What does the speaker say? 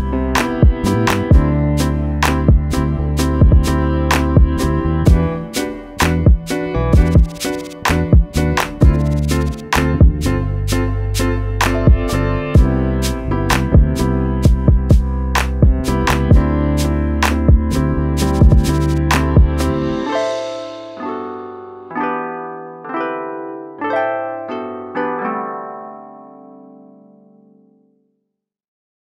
(no speech)